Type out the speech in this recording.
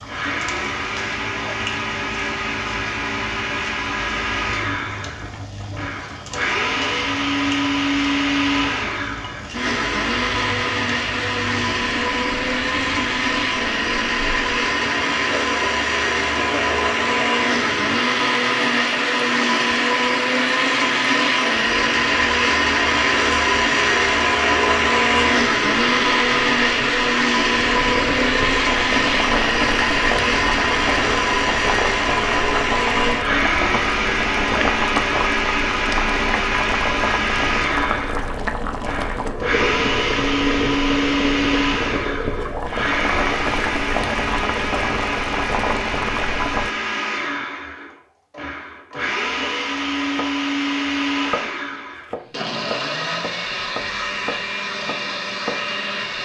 (no speech)